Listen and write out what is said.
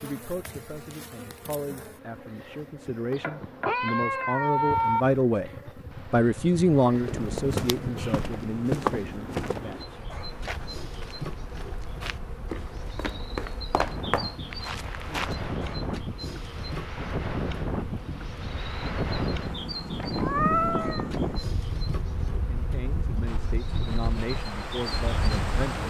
to reproach the president and his colleagues after mature consideration in the most honorable and vital way, by refusing longer to associate himself with an administration of bad. Campaigns of many states for the nomination before the Baltimore Convention